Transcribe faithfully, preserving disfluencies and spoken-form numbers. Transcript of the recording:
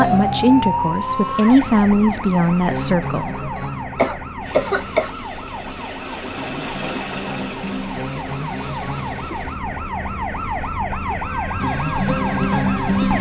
not much intercourse with any families beyond that circle.